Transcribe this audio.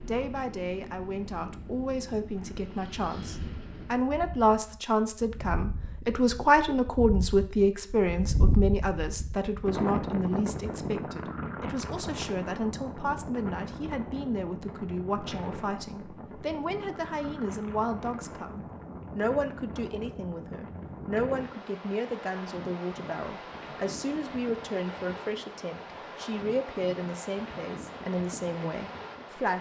Day by day I went out, always hoping to get my chance, and when at last the chance did come, it was quite in accordance with the experience of many others that it was not in the least expected. It was also sure that until past midnight he had been there with the kudu watching or fighting. Then when had the hyenas and wild dogs come? No one could do anything with her. No one could get near the guns or the water barrel. As soon as we returned for a fresh attempt, she reappeared in the same place and in the same way. Flash